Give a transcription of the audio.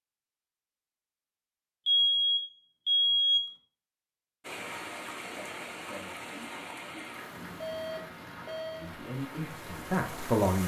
That belongs